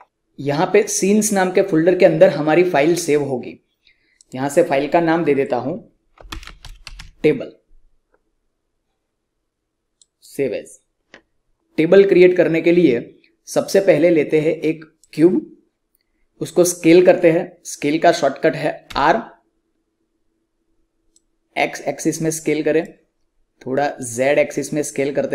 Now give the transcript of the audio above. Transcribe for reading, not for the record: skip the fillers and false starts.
यहाँ पे सीन्स नाम के फोल्डर के अंदर हमारी फाइल सेव होगी। यहां से फाइल का नाम दे देता हूं table, save as. Table create करने के लिए सबसे पहले लेते हैं एक क्यूब, उसको स्केल करते हैं। स्केल का शॉर्टकट है R, X एक्सिस में स्केल करें, थोड़ा Z एक्सिस में स्केल करते हैं।